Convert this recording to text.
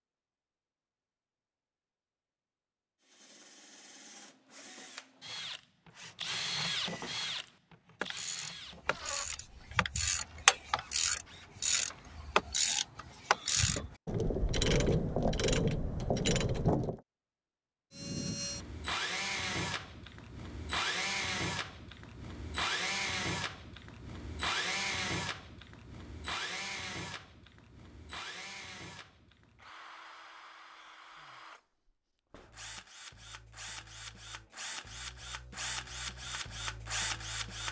(no speech)